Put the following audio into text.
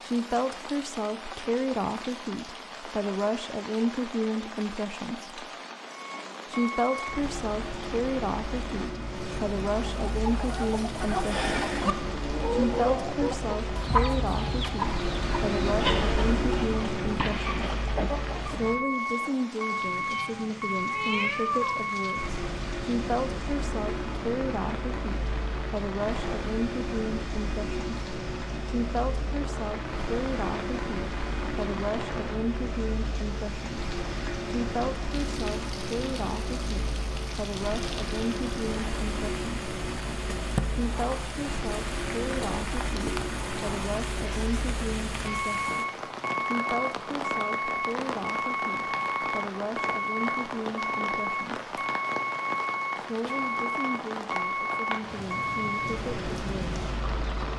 She felt herself carried off her feet by the rush of incoherent impressions. She felt herself carried off her feet by the rush of incoherent impressions. She felt herself carried off her feet by the rush of incoherent impressions, slowly disengaging its significance from the thicket of words. She felt herself carried off her feet by the rush of incoherent impressions. She felt herself carried off her feet by the rush of incoherent impressions. She felt herself carried off her feet by the rush of incoherent impressions. She felt herself carried off her feet by the rush of incoherent impressions. She felt herself carried off her feet by the rush of incoherent impressions, slowly disengaging its significance from the thicket of words.